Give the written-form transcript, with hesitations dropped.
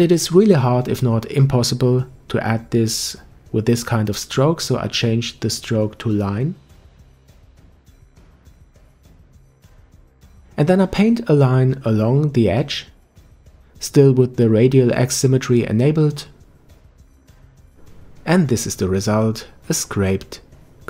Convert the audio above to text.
It is really hard, if not impossible, to add this with this kind of stroke, so I changed the stroke to line. And then I paint a line along the edge, still with the radial X symmetry enabled. And this is the result, a scraped